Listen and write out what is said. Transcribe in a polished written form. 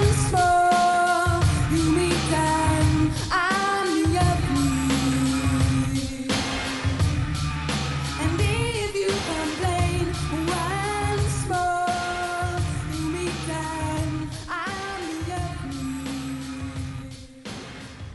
(no speech)